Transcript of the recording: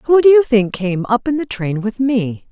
Who do you think came up in the train with me?